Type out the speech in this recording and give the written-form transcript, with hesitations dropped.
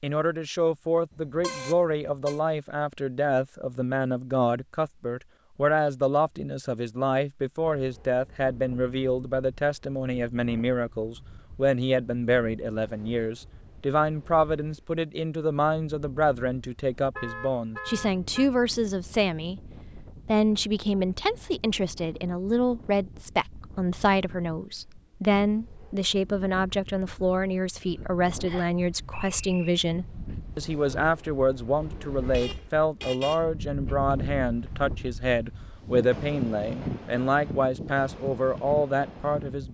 in order to show forth the great glory of the life after death of the man of God, Cuthbert, whereas the loftiness of his life before his death had been revealed by the testimony of many miracles, when he had been buried 11 years, divine providence put it into the minds of the brethren to take up his bones. She sang 2 verses of Sammy. Then she became intensely interested in a little red speck on the side of her nose. Then the shape of an object on the floor near his feet arrested Lanyard's questing vision. As he was afterwards wont to relate, felt a large and broad hand touch his head with a pain lay, and likewise pass over all that part of his